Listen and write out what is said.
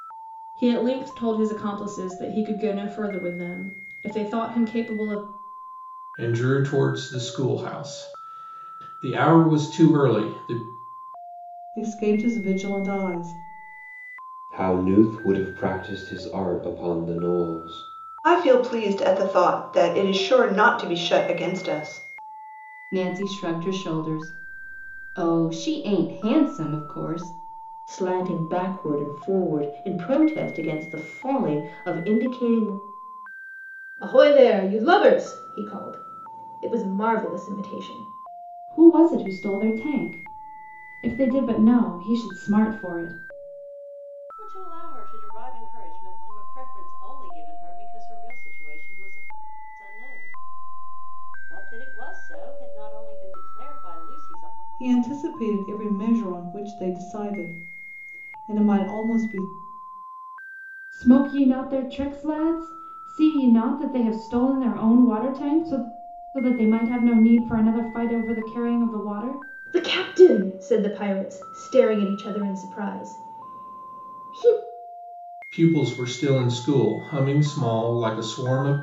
He at length told his accomplices that he could go no further with them, if they thought him capable of, and drew towards the schoolhouse. The hour was too early. Escaped his vigilant eyes. How Knuth would have practised his art upon the knolls. I feel pleased at the thought that it is sure not to be shut against us. Nancy shrugged her shoulders. Oh, she ain't handsome, of course. Slanting backward and forward in protest against the folly of indicating. Ahoy there, you lubbers, he called. It was a marvelous imitation. Who was it who stole their tank? If they did but know, he should smart for it. Or to allow her to derive encouragement from a preference only given her because her real situation was unknown. But that it was so had not only been declared by Lucy's. He anticipated every measure on which they decided, and it might almost be. Smoke ye not their tricks, lads? See ye not that they have stolen their own water tank, so that they might have no need for another fight over the carrying of the water? The captain, said the pirates, staring at each other in surprise. Pupils were still in school, humming small like a swarm of